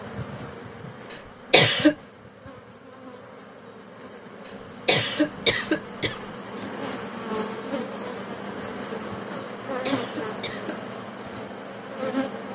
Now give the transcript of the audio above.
(no speech)